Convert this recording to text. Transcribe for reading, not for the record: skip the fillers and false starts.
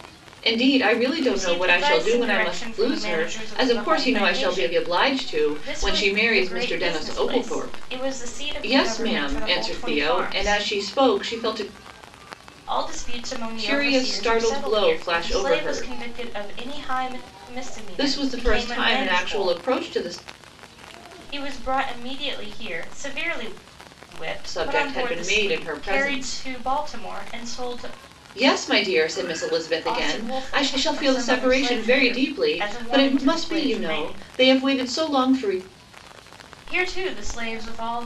Indeed, I really don't know what I shall do when I must lose her, as of course you know I shall be obliged to, when she marries Mr. Dennis Oglethorpe. It was the seat of Yes, ma'am, answered Theo, and as she spoke, she felt a curious, startled glow flash over her. This was the first time an actual approach to this. He was brought immediately here, severely whipped, subject had been made in her presence. Carried to Baltimore and sold. Yes, my dear, said Miss Elizabeth again. I shall feel the separation very deeply, but it must be, you know. They have waited so long for. Here too, the slaves with all